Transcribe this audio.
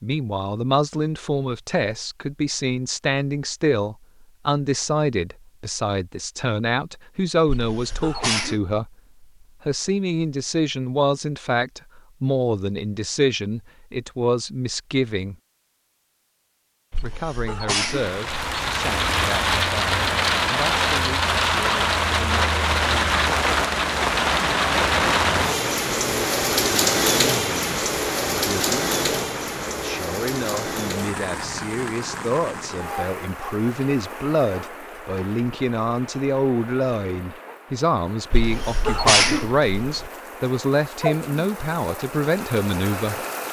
Meanwhile, the muslined form of Tess could be seen standing still, undecided, beside this turnout whose owner was talking to her. Her seeming indecision was, in fact, more than indecision, it was misgiving. Recovering her reserve, she sat without her Sure enough, he did have serious thoughts about improving his blood by linking on to the old line. His arms being occupied with the reins, there was left him no power to prevent her manoeuvre.